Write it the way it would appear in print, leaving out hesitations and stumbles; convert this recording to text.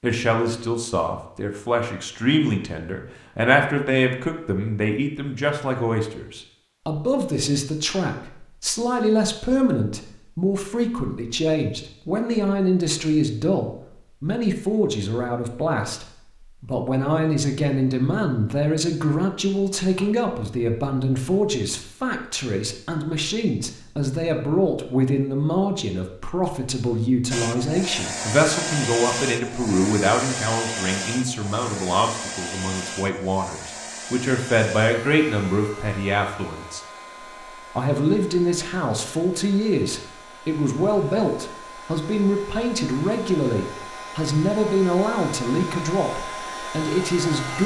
Their shell is still soft, their flesh extremely tender, and after they have cooked them, they eat them just like oysters. Above this is the track, slightly less permanent, more frequently changed. When the iron industry is dull, many forges are out of blast. But when iron is again in demand, there is a gradual taking up of the abandoned forges, factories and machines as they are brought within the margin of profitable utilisation. A vessel can go up and into Peru without encountering insurmountable obstacles among its white waters, which are fed by a great number of petty affluents. I have lived in this house 40 years. It was well built, has been repainted regularly, has never been allowed to leak a drop, and it is as good